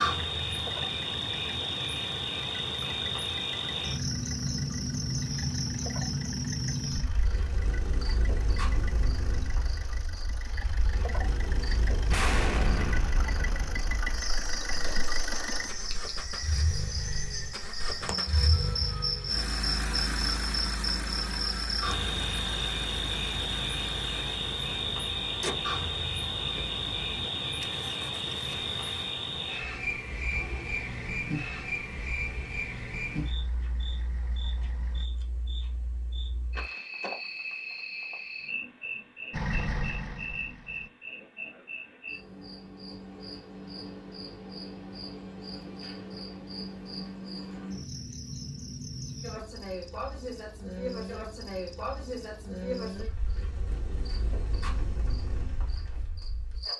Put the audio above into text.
Bautisse setzen, 4 Bautisse setzen, 4